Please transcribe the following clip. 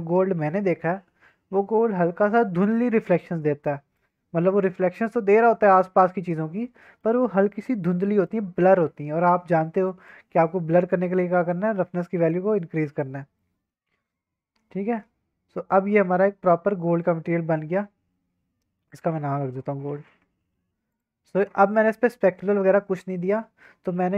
Gold मैंने देखा वो गोल्ड हल्का सा धुंधली रिफ्लेक्शंस देता है, मतलब वो रिफ्लेक्शंस तो दे रहा होता है आसपास की चीज़ों की, पर वो हल्की सी धुंधली होती है, ब्लर होती हैं। और आप जानते हो कि आपको ब्लर करने के लिए क्या करना है, रफनेस की वैल्यू को इंक्रीज़ करना है। ठीक है, सो अब ये हमारा एक प्रॉपर गोल्ड का मटेरियल बन गया। इसका मैं नाम रख देता हूँ गोल्ड। सो अब मैंने इस पर स्पेक्युलर वगैरह कुछ नहीं दिया, तो मैंने